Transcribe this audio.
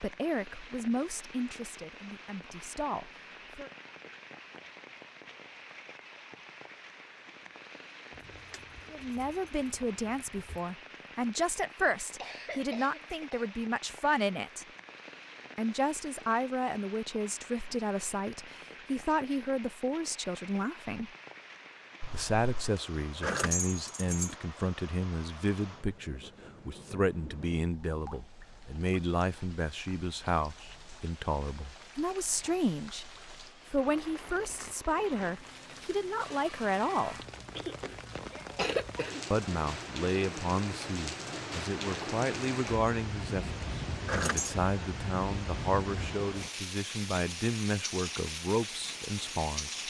But Eric was most interested in the empty stall. He had never been to a dance before, and just at first, he did not think there would be much fun in it. And just as Ira and the witches drifted out of sight, he thought he heard the Forest Children laughing. The sad accessories of Fanny's End confronted him as vivid pictures which threatened to be indelible and made life in Bathsheba's house intolerable. And that was strange, for when he first spied her, he did not like her at all. Budmouth lay upon the sea, as it were quietly regarding his efforts. And beside the town, the harbor showed its position by a dim meshwork of ropes and spars.